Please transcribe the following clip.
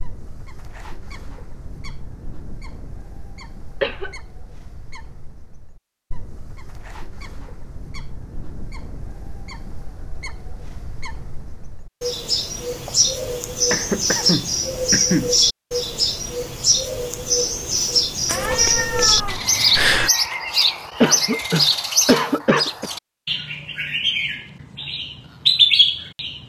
(no speech)